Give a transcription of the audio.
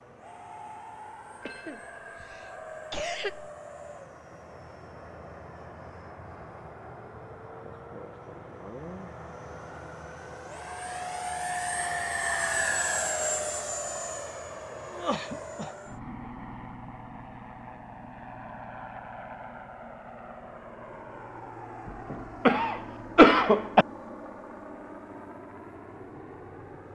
(no speech)